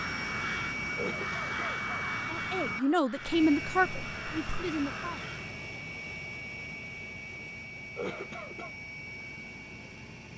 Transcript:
That egg, that came in the carpet. We put it in the fire.